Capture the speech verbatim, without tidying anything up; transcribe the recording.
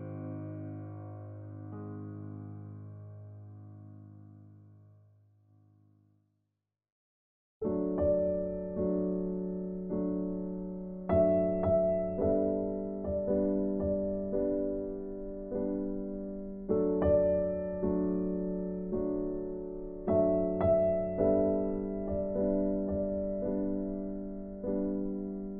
(no speech)